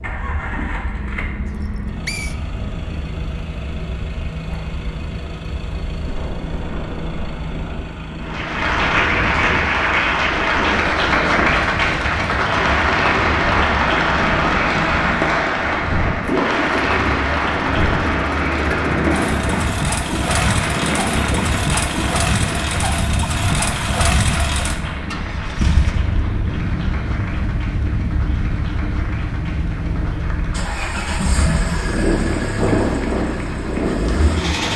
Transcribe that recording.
(no speech)